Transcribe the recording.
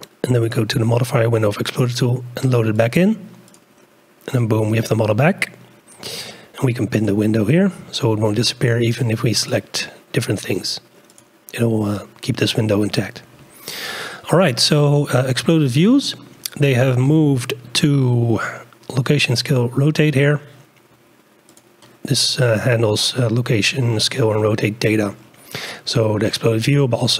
And then we go to the modifier window of Exploder tool and load it back in. And then boom, we have the model back. And we can pin the window here, so it won't disappear even if we select different things. It'll keep this window intact. All right, so exploded views, they have moved to location scale rotate here. This handles location scale and rotate data. So the exploded view, but also